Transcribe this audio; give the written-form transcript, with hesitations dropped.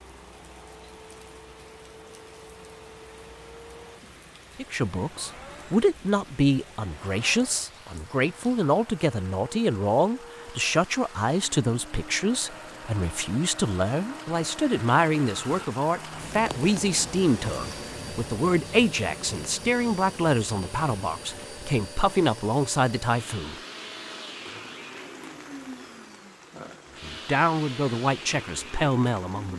Picture books? Would it not be ungracious, ungrateful, and altogether naughty and wrong to shut your eyes to those pictures and refuse to learn? Well, I stood admiring this work of art, a fat, wheezy steam tug, with the word Ajax in staring black letters on the paddle box, came puffing up alongside the Typhoon. Down would go the white checkers pell-mell among the